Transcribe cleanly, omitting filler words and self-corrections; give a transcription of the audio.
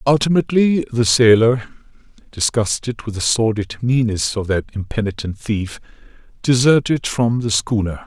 Ultimately, the sailor, disgusted with the sordid meanness of that impenitent thief, deserted from the schooner.